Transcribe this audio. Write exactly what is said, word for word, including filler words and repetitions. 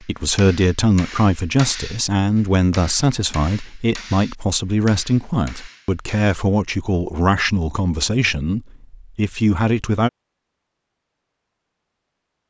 It was her dear tongue that cried for justice, and, when thus satisfied, it might possibly rest in quiet. Would care for what you call rational conversation if you had it without